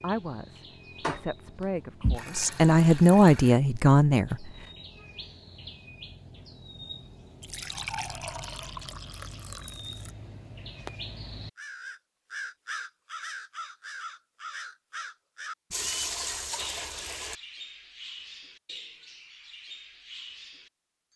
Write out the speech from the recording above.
I was, except Sprague, of course. And I had no idea he'd gone there.